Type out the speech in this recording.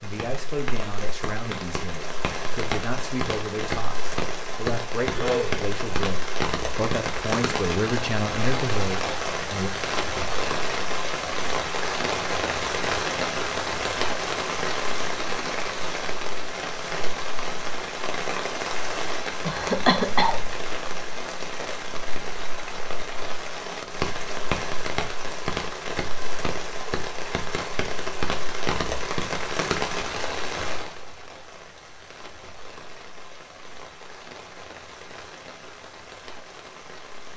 The ice flowed down that surrounded these hills, so it did not sweep over their tops. It left great piles of glacial drift, both at the points where the river channel entered the hills